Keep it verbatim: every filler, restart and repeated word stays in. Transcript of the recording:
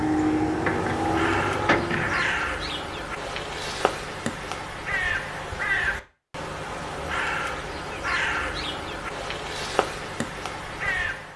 (no speech)